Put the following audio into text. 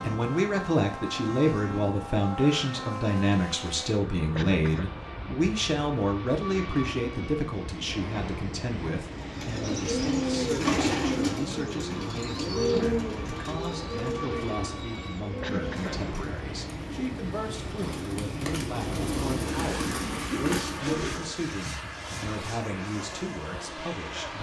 And when we recollect that she labored while the foundations of dynamics were still being laid, we shall more readily appreciate the difficulties she had to contend with, and the distinct researches made to cause natural philosophy among her contemporaries. She conversed fluently with any Latin for an hour, grace noted the procedure of having these 2 works published.